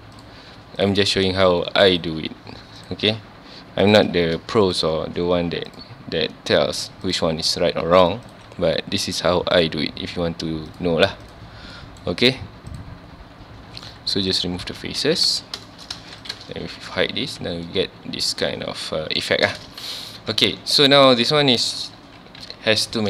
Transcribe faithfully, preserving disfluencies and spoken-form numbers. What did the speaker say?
I'm just showing how I do it. Okay, I'm not the pros or the one that that tells which one is right or wrong, but this is how I do it if you want to know lah. Okay, so just remove the faces, then we hide this, now we get this kind of uh, effect ah. Okay, so now this one is has two